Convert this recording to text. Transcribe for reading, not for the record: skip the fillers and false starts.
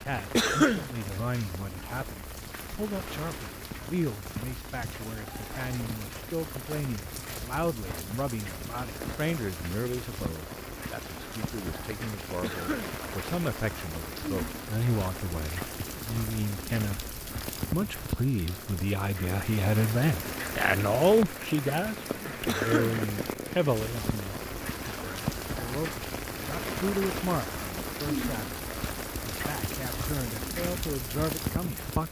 cat instantly divining what had happened, pulled up sharply, wheeled and raced back to where his companion was still complaining loudly and rubbing his body. The stranger is merely supposed that the speaker was taking his barbel for some affection of his throat. Then he walked away, leaving Kenneth much pleased with the idea he had advanced. "And all?" she gasped, bearing heavily on the rope got true to its mark on the first shadow. His back half turned and failed to observe it coming. "Fuck